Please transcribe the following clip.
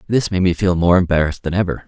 This made me feel more embarrassed than ever.